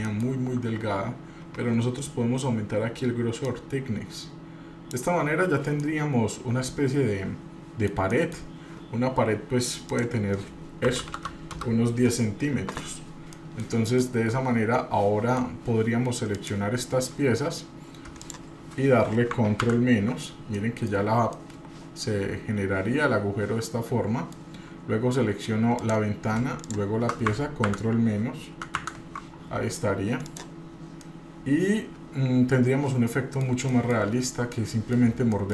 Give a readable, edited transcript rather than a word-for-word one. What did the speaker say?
muy delgada, pero nosotros podemos aumentar aquí el grosor, thickness. De esta manera ya tendríamos una especie de pared. Una pared pues puede tener eso, unos 10 centímetros. Entonces de esa manera ahora podríamos seleccionar estas piezas y darle control menos. Miren que ya se generaría el agujero de esta forma. Luego selecciono la ventana, luego la pieza, control menos, ahí estaría. Y tendríamos un efecto mucho más realista que simplemente morder